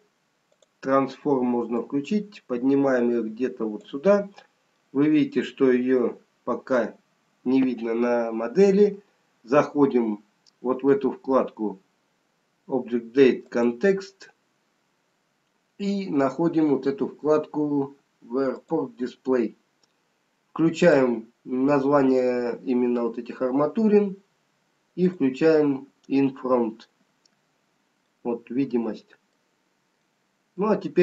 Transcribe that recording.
трансформ можно включить. Поднимаем ее где-то вот сюда. Вы видите, что ее пока не видно на модели. Заходим вот в эту вкладку Object Date Context и находим вот эту вкладку Airport Display. Включаем название именно вот этих арматурин и включаем In Front. Вот видимость. Ну а теперь